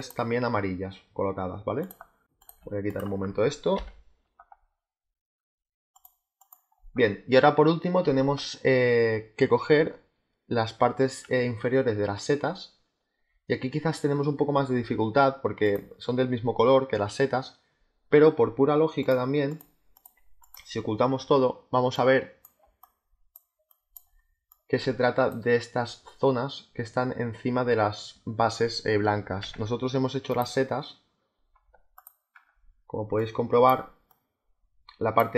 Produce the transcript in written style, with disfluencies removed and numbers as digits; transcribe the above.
también amarillas colocadas, ¿vale? Voy a quitar un momento esto. Bien, y ahora por último tenemos que coger las partes inferiores de las setas. Y aquí quizás tenemos un poco más de dificultad porque son del mismo color que las setas. Pero por pura lógica también, si ocultamos todo, vamos a ver que se trata de estas zonas que están encima de las bases blancas. Nosotros hemos hecho las setas, como podéis comprobar, la parte